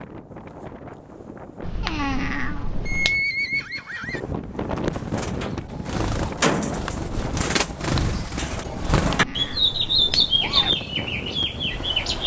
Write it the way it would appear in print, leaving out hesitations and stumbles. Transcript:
(no speech)